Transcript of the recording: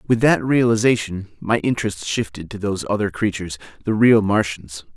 With that realization, my interest shifted to those other creatures, the real Martians.